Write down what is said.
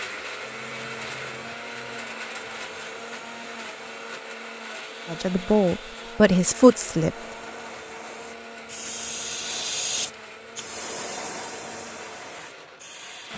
at the ball, but his foot slipped.